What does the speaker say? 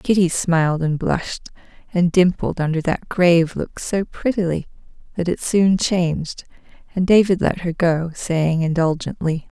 Kitty smiled and blushed, and dimpled under that grave look so prettily that it soon changed, and David let her go, saying indulgently,